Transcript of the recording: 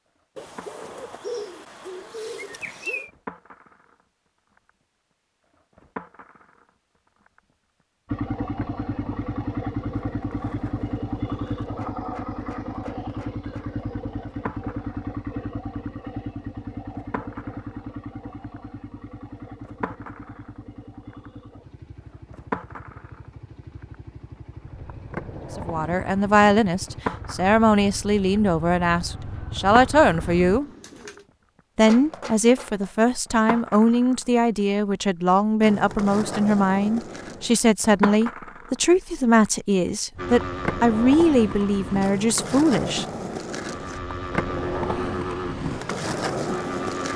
Of water, and the violinist ceremoniously leaned over and asked, "Shall I turn for you?" Then, as if for the first time owning to the idea which had long been uppermost in her mind, she said suddenly, "The truth of the matter is that I really believe marriage is foolish."